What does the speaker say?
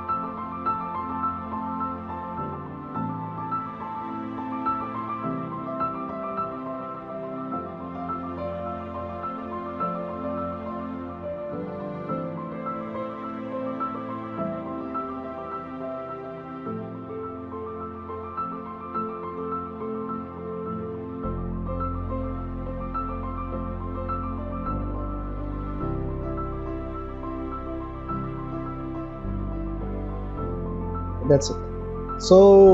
That's it. So